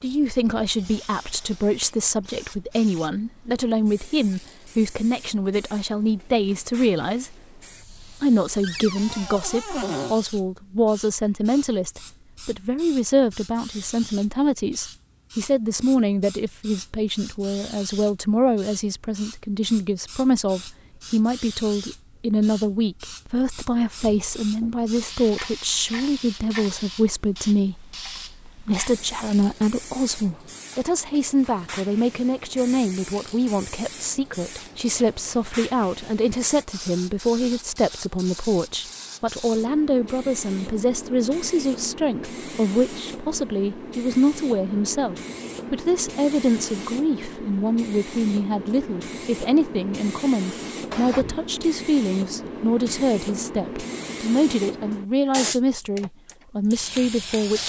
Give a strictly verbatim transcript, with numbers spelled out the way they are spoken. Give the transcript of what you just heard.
Do you think I should be apt to broach this subject with anyone, let alone with him, whose connection with it I shall need days to realise? I'm not so given to gossip. Oswald was a sentimentalist, but very reserved about his sentimentalities. He said this morning that if his patient were as well tomorrow as his present condition gives promise of, he might be told in another week, first by a face and then by this thought which surely the devils have whispered to me. Mister Challoner and Oswald. Let us hasten back, or they may connect your name with what we want kept secret. She slipped softly out and intercepted him before he had stepped upon the porch. But Orlando Brotherson possessed resources of strength, of which, possibly, he was not aware himself. But this evidence of grief in one with whom he had little, if anything, in common, neither touched his feelings nor deterred his step, denoted it and realized the mystery, a mystery before which